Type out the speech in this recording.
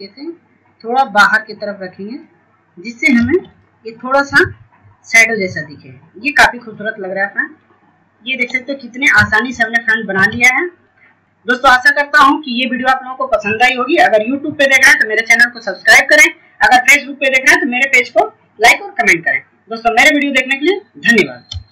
देते हैं, थोड़ा बाहर की तरफ रखेंगे जिससे हमें ये थोड़ा सा शैडो जैसा दिखे। ये काफी खूबसूरत लग रहा है फ्रेंड। ये देख सकते हो कितने आसानी से हमने फ्रेंड बना लिया है। दोस्तों आशा करता हूँ कि ये वीडियो आप लोगों को पसंद आई होगी। अगर YouTube पे देख रहे हैं तो मेरे चैनल को सब्सक्राइब करें, अगर Facebook पे देख रहे हैं तो मेरे पेज को लाइक और कमेंट करें। दोस्तों मेरे वीडियो देखने के लिए धन्यवाद।